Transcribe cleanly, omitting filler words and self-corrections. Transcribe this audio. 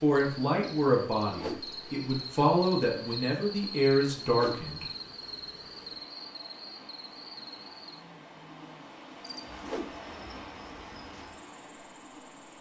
For if light were a body, it would follow that whenever the air is darkened,